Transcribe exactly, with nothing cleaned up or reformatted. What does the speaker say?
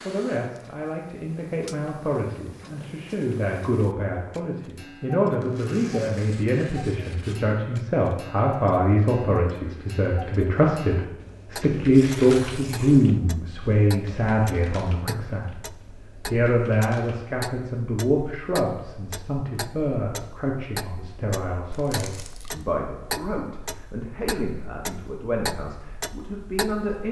For the rest, I like to indicate my authority and to show their good or bad qualities, in order that the reader may be in a position to judge himself how far these authorities deserve to be trusted. Stickly stalks of broom swayed sadly upon the quicksand. Here and there were scattered some dwarf shrubs and stunted fir crouching on sterile soil. By the throat, and hailing her into a dwelling house would have been under